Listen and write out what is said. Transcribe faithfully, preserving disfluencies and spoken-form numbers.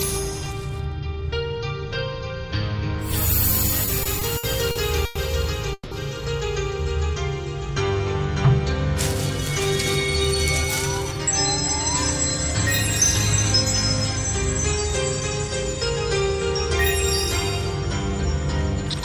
(no speech)